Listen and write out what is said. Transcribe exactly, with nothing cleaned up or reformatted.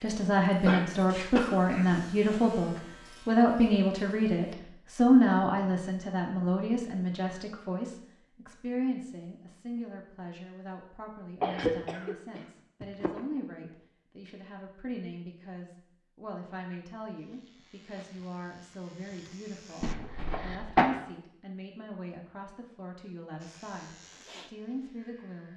just as I had been absorbed before in that beautiful book, without being able to read it, so now I listen to that melodious and majestic voice, experiencing a singular pleasure without properly understanding the sense that it is only right that you should have a pretty name because, well, if I may tell you, because you are so very beautiful. I left my seat and made my way across the floor to Yoletta's side, stealing through the gloom